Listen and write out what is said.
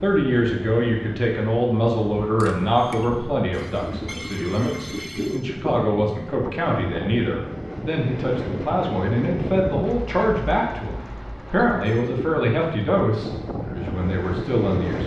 30 years ago, you could take an old muzzle loader and knock over plenty of ducks in the city limits. And Chicago wasn't Cook County then either. Then he touched the plasmoid and it fed the whole charge back to him. Apparently it was a fairly hefty dose, when they were still in the